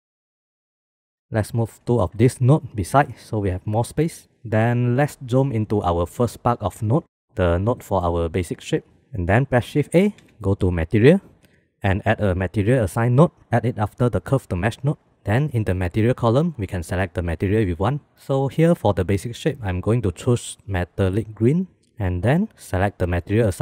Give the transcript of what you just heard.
Let's move two of this node beside so we have more space. Then let's zoom into our first part of node, the node for our basic shape. And then press Shift A, go to Material, and add a Material Assign node, add it after the Curve to Mesh node. Then in the Material column, we can select the material we want. So here for the basic shape, I'm going to choose Metallic Green, and then select the Material Assign